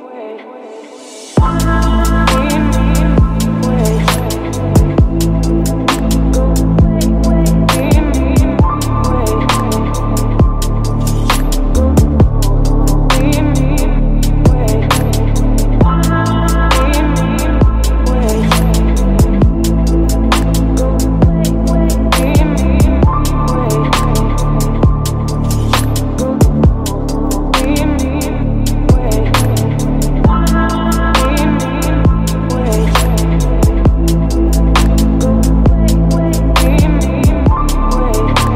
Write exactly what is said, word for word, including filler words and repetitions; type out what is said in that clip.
(no speech)